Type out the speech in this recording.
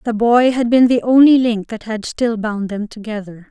The boy had been the only link that had still bound them together.